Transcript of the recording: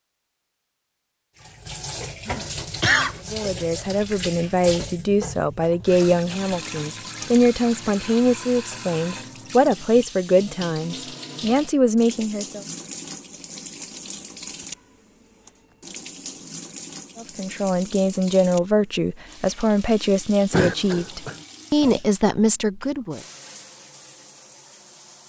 Villages had ever been invited to do so by the gay young Hamiltons, then your tongue spontaneously exclaimed, "What a place for good times!" Nancy was making herself self-control and gains in general virtue, as poor impetuous Nancy achieved. Is that Mr. Goodwood